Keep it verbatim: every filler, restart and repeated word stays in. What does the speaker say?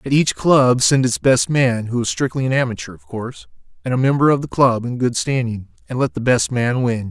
At each club send its best man, who is strictly an amateur, of course, and a member of the club in good standing, and let the best man win.